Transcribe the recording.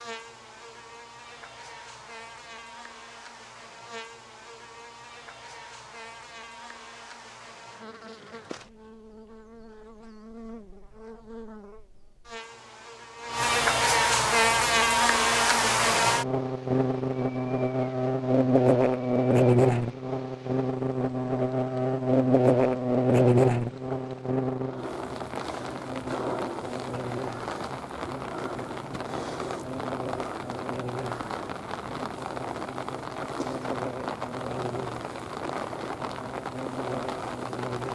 (no speech)